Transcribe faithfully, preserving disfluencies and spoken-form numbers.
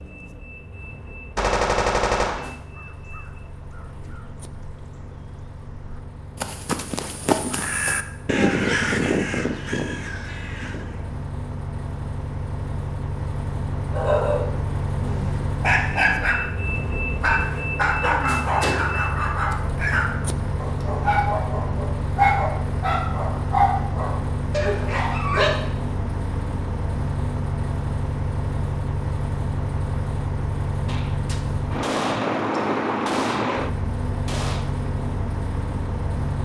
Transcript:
(no speech)